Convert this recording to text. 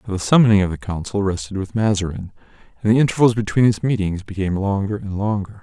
The summoning of the council rested with Mazarin, and the intervals between its meetings became longer and longer.